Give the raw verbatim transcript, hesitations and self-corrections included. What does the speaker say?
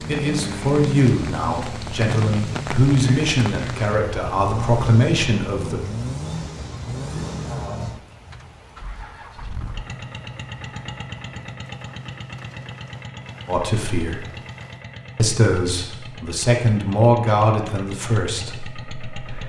It is for you now, gentlemen, whose mission and character are the proclamation of the... or to fear. As those, the second more guarded than the first,